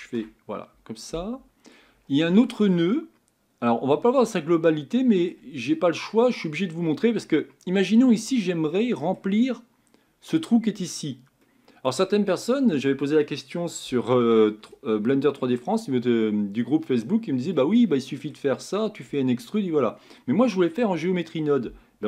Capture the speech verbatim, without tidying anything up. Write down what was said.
Je fais, voilà, comme ça. Il y a un autre nœud. Alors, on va pas voir sa globalité, mais j'ai pas le choix. Je suis obligé de vous montrer parce que, imaginons ici, j'aimerais remplir ce trou qui est ici. Alors, certaines personnes, j'avais posé la question sur euh, Blender trois D France, de, du groupe Facebook, ils me disaient, bah oui, bah, il suffit de faire ça, tu fais un extrude, et voilà. Mais moi, je voulais faire en géométrie node.